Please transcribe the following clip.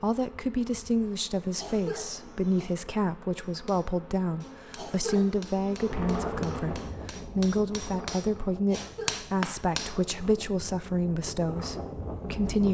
All that could be distinguished of his face, beneath his cap, which was well pulled down, assumed a vague appearance of comfort, mingled with that other poignant aspect which habitual suffering bestows. Continue.